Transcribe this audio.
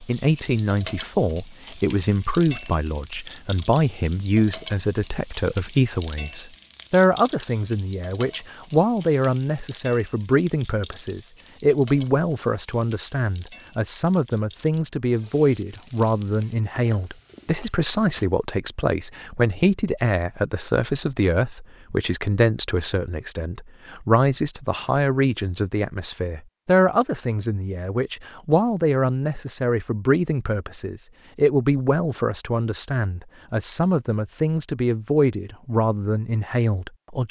In 1894 it was improved by Lodge and by him used as a detector of ether waves. There are other things in the air which, while they are unnecessary for breathing purposes, it will be well for us to understand, as some of them are things to be avoided rather than inhaled. This is precisely what takes place when heated air at the surface of the Earth, which is condensed to a certain extent, rises to the higher regions of the atmosphere. There are other things in the air which, while they are unnecessary for breathing purposes, it will be well for us to understand, as some of them are things to be avoided rather than inhaled. Or